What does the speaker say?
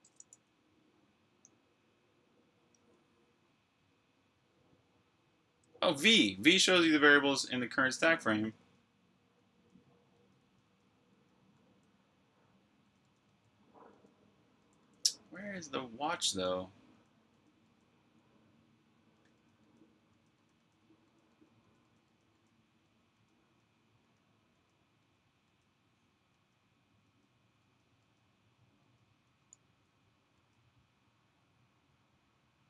Oh, V. V shows you the variables in the current stack frame. Where is the watch, though?